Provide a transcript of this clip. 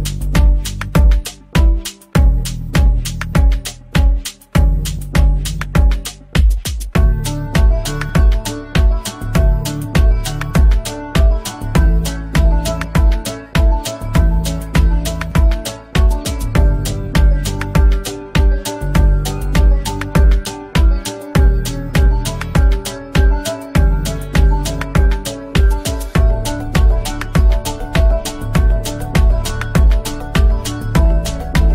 (no speech)